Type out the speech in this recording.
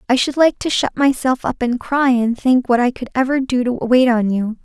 I should like to shut myself up and cry and think what I could ever do to wait on you.